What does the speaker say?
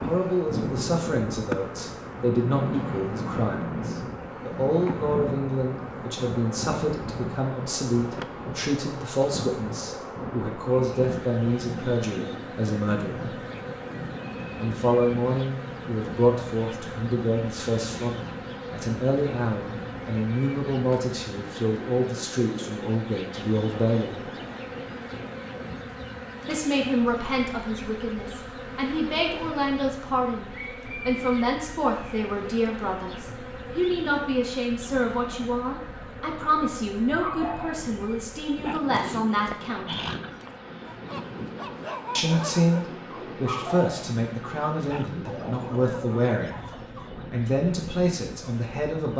Horrible as were the sufferings of Oates, they did not equal his crimes. The old law of England, which had been suffered to become obsolete, treated the false witness, who had caused death by means of perjury, as a murderer. On the following morning, he was brought forth to undergo his first flogging. At an early hour, an innumerable multitude filled all the streets from Aldgate to the Old Bailey. This made him repent of his wickedness, and he begged Orlando's pardon, and from thenceforth they were dear brothers. You need not be ashamed, sir, of what you are. I promise you, no good person will esteem you the less on that account. Shinxin wished first to make the crown of England not worth the wearing, and then to place it on the head of a